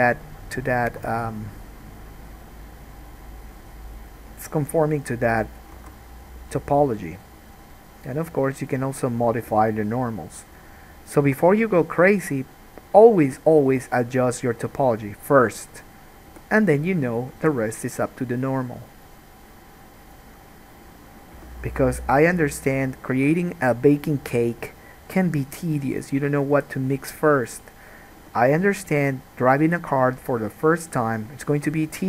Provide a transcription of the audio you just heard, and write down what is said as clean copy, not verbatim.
it's conforming to that topology. And of course you can also modify the normals. So before you go crazy, always adjust your topology first, and then you know the rest is up to the normal. Because I understand creating a baking cake can be tedious. You don't know what to mix first. I understand driving a car for the first time, it's going to be tedious.